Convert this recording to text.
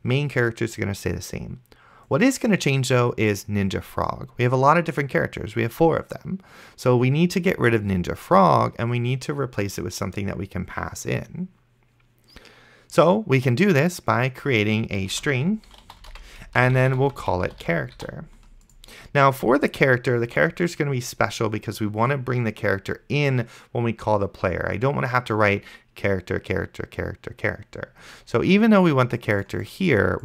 Main characters are going to stay the same. What is going to change though is Ninja Frog. We have a lot of different characters. We have 4 of them. So we need to get rid of Ninja Frog and we need to replace it with something that we can pass in. So we can do this by creating a string and then we'll call it character. Now for the character is going to be special because we want to bring the character in when we call the player. I don't want to have to write character. So even though we want the character here,